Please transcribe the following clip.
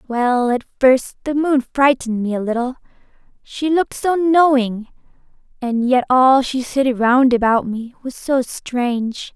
Well, at first the moon frightened me a little. She looked so knowing, and yet all she said round about me was so strange.